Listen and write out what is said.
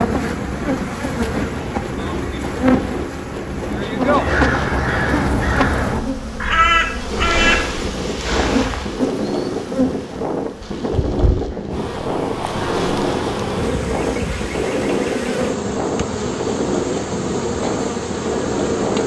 (no speech)